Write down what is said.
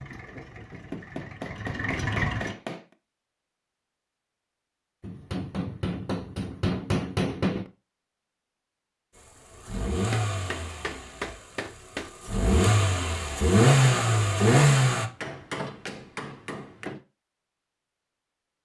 (no speech)